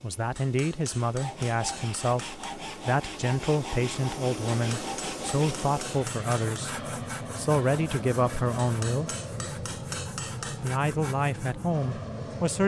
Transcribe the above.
Was that indeed his mother, he asked himself, that gentle, patient old woman, so thoughtful for others, so ready to give up her own will? The idle life at home was certainly